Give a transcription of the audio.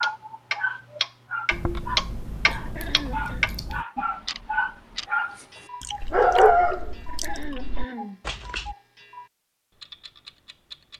(no speech)